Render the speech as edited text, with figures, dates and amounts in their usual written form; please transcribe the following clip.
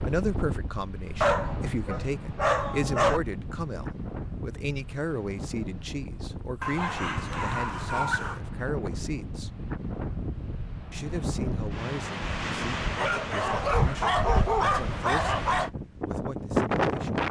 Another perfect combination, if you can take it, is imported Kummel, with any caraway seeded cheese or cream cheese with a handy saucer of caraway seeds. You should have seen how wisely the seed with what dissimulation